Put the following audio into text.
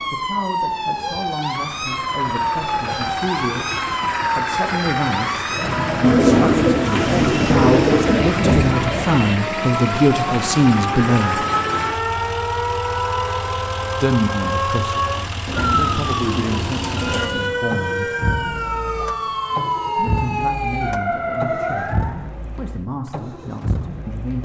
The cloud that had so long rested over the crest of Vesuvius had suddenly vanished, and the scarlet confetti cloud lifted without a frown over the beautiful scenes below. Don't even under pressure. They'll probably be in touch with us and inform them. Captain Black and Aiden got on the chair. "Where's the master?" he asked, looking at me.